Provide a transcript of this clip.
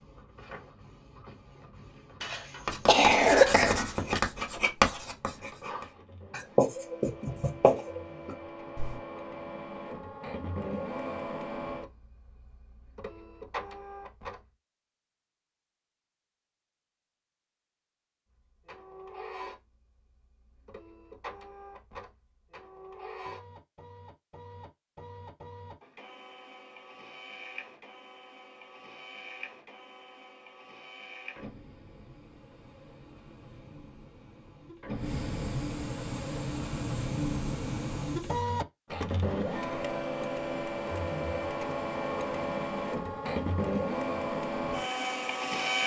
(no speech)